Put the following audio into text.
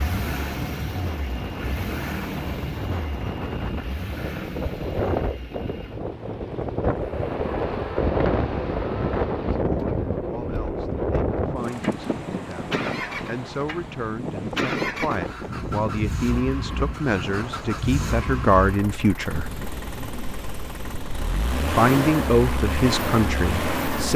And so returned and kept quiet, while the Athenians took measures to keep better guard in future. Binding oath of his country,